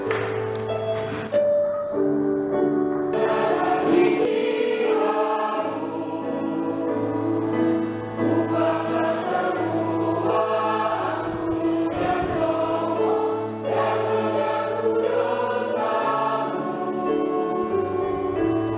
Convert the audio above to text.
(no speech)